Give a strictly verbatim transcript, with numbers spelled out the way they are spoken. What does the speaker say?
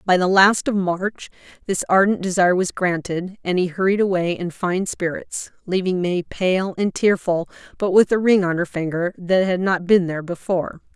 By the last of March, this ardent desire was granted, and he hurried away in fine spirits, leaving May pale and tearful, but with a ring on her finger that had not been there before.